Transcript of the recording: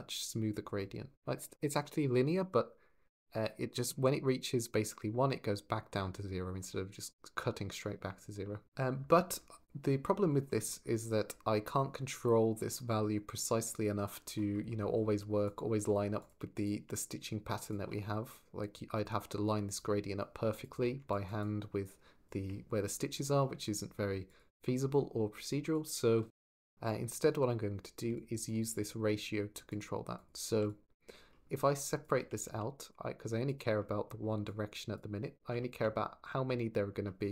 much smoother gradient. It's actually linear, but it just, when it reaches basically 1, it goes back down to 0 instead of just cutting straight back to 0. But the problem with this is that I can't control this value precisely enough to, you know, always line up with the stitching pattern that we have. Like, I'd have to line this gradient up perfectly by hand with where the stitches are, which isn't very feasible or procedural. So instead what I'm going to do is use this ratio to control that. So if I separate this out, because I only care about the one direction at the minute, I only care about how many there are going to be